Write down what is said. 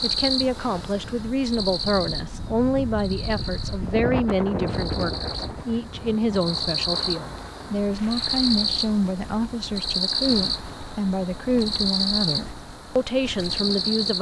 which can be accomplished with reasonable thoroughness only by the efforts of very many different workers, each in his own special field. There is more kindness shown by the officers to the crew than by the crew to one another. Quotations from the views of